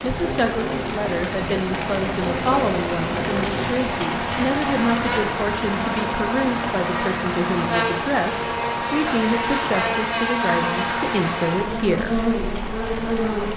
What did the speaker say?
Mrs. Douglas's letter had been enclosed in the following one from Miss Tracy. Never had not the good fortune to be perused by the person to whom it was addressed, we deem it but justice to the writers to insert it here.